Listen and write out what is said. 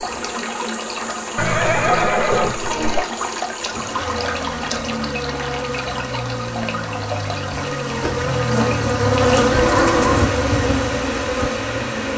(no speech)